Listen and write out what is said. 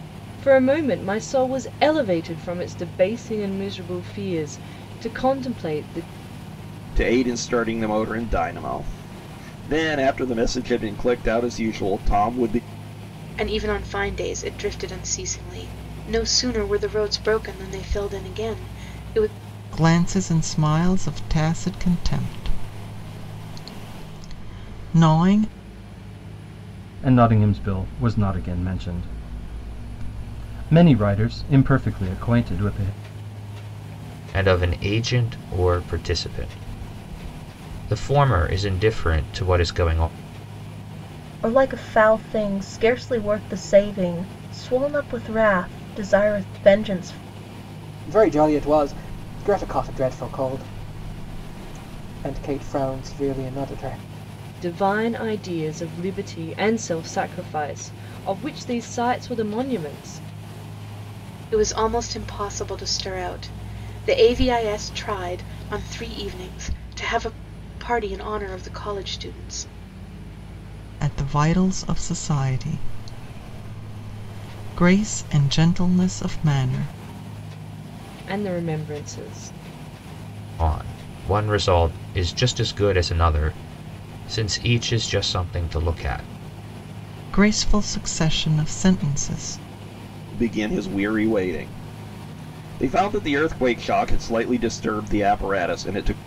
For a moment my soul was elevated from its debasing and miserable fears to contemplate to aid in starting the motor and dynamo. Then, after the message had been clicked out as usual, Tom would be... And even on fine days it drifted unceasingly. No sooner were the roads broken than they filled in again. It would... Glances and smiles of tacit contempt. Gnawing... And Nottingham's bill was not again mentioned. Many writers, imperfectly acquainted with it, and of an agent or participant. The former is indifferent to what is going on, or like a foul thing scarcely worth the saving, swollen up with wrath, desireth vengeance. Very jolly it was. Greta caught a dreadful cold. And Kate frowned severely and nodded her. Divine ideas of liberty and self-sacrifice, of which these sights were the monuments. It was almost impossible to stir out. The AVIS tried, on 3 evenings, to have a party in honor of the college students. At the vitals of society. Grace and gentleness of manner. And the remembrances. One result is just as good as another, since each is just something to look at. Graceful succession of sentences. Begin his weary waiting. They found that the earthquake shock had slightly disturbed the apparatus, and it took